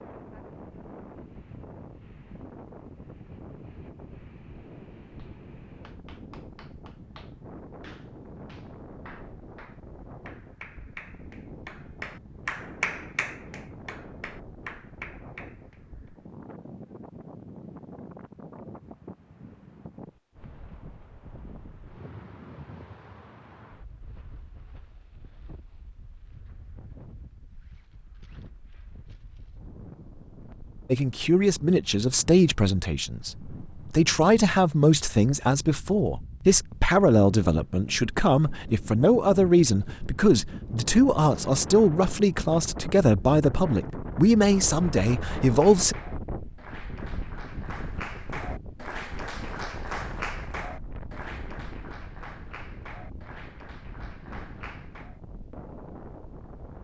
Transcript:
Making curious miniatures of stage presentations. They try to have most things as before. This parallel development should come, if for no other reason, because the two arts are still roughly classed together by the public. We may someday evolve.